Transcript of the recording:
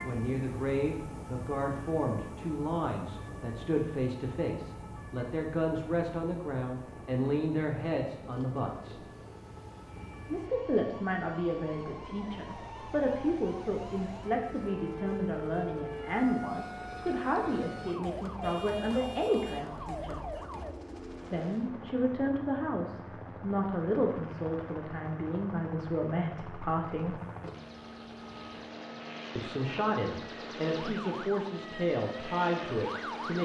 When near the grave, the guard formed 2 lines that stood face to face, let their guns rest on the ground, and leaned their heads on the butts. Mr. Phillips might not be a very good teacher, but a pupil so inflexibly determined on learning as Anne was could hardly escape making progress under any kind of teacher. Then she returned to the house, not a little consoled for the time being by this romantic parting. Some shot in, and a piece of horse's tail tied to it